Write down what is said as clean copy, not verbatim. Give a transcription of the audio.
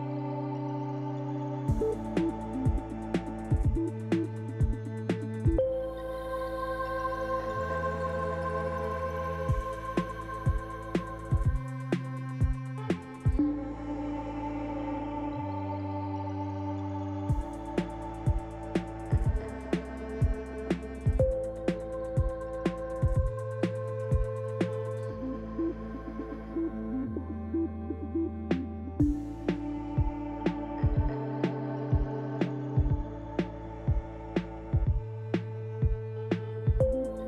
(no speech)